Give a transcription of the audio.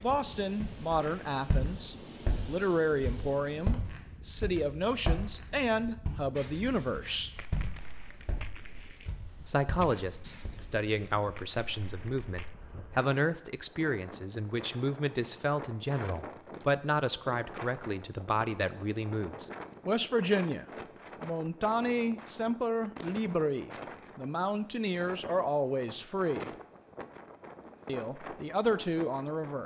Boston, modern Athens, literary emporium, city of notions, and hub of the universe. Psychologists, studying our perceptions of movement, have unearthed experiences in which movement is felt in general, but not ascribed correctly to the body that really moves. West Virginia, Montani semper liberi. The mountaineers are always free. The other two on the reverse.